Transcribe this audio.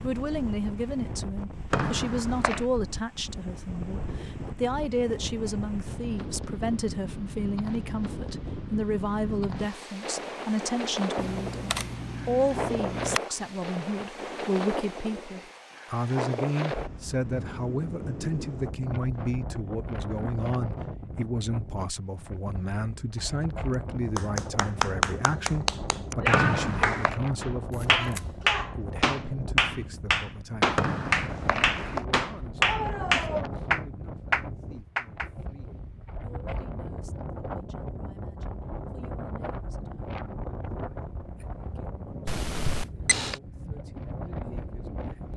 would willingly have given it to him, for she was not at all attached to her thimble, but the idea that she was among thieves prevented her from feeling any comfort in the revival of deference and attention toward him. All thieves, except Robin Hood, were wicked people. Others again said that however attentive the king might be to what was going on, it was impossible for one man to decide correctly the right time for every action, but that he should have a council of wise men who would help him to fix the proper time.